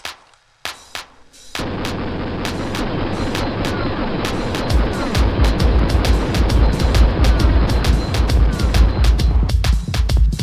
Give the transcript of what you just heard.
(no speech)